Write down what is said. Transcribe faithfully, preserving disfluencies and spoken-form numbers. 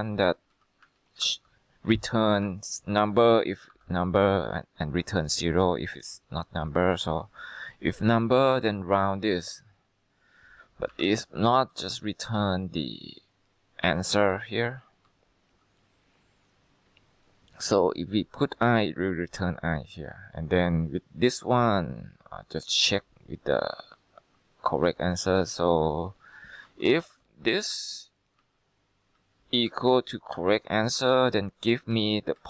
that returns number if number and return zero if it's not number. So if number, then round this, but if not, just return the answer here. So if we put I, it will return I here, and then with this one I'll just check with the correct answer. So if this equal to correct answer, then give me the